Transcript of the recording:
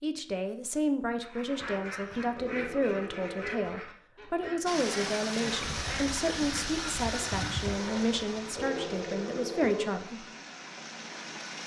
Each day, the same bright British damsel conducted me through and told her tale, but it was always with animation, and a certain sweet satisfaction in her mission with starch tapering that was very charming.